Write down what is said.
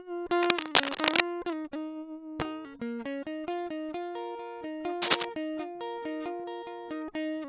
(no speech)